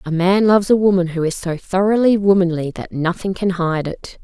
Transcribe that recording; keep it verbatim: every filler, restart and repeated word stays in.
A man loves a woman who is so thoroughly womanly that nothing can hide it.